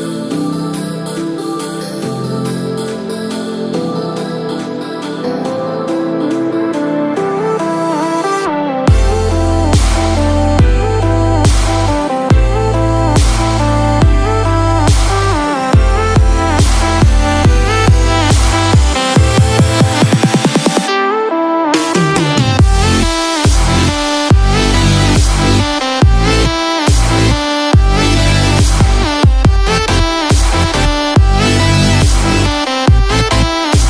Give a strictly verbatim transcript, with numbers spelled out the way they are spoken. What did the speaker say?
(no speech)